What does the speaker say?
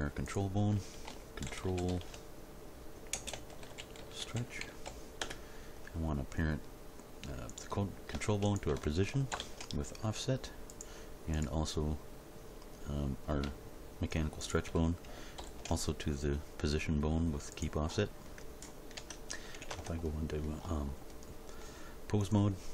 control bone, control stretch. I want to parent the control bone to our position with offset, and also our mechanical stretch bone also to the position bone with keep offset. If I go into pose mode,